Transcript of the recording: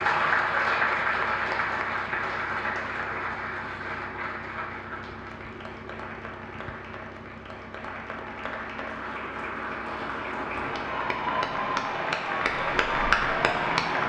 (no speech)